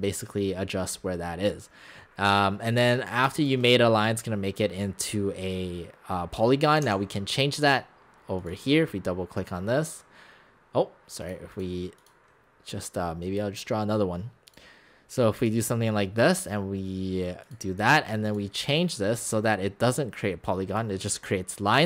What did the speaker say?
basically adjust where that is. And then after you made a line, it's going to make it into a polygon. Now we can change that over here if we double click on this. Oh, sorry, if we just maybe I'll just draw another one. So if we do something like this and we do that, and then we change this so that it doesn't create polygon, it just creates lines.